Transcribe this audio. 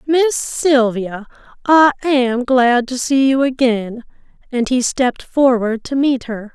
"Miss Sylvia, I am glad to see you again," and he stepped forward to meet her.